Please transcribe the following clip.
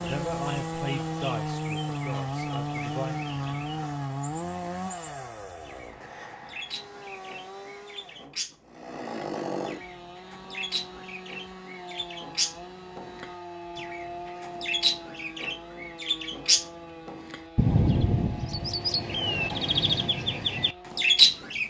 Whenever I have played dice with the gods of the divine,